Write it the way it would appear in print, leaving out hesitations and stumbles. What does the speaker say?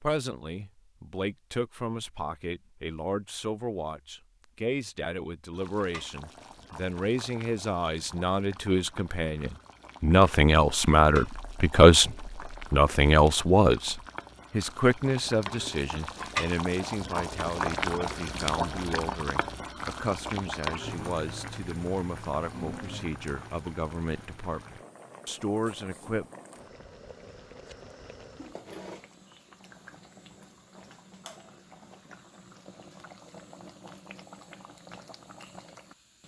Presently, Blake took from his pocket a large silver watch, gazed at it with deliberation, then raising his eyes, nodded to his companion. Nothing else mattered, because nothing else was. His quickness of decision and amazing vitality Dorothy found bewildering, accustomed as she was to the more methodical procedure of a government department. Stores and equipment.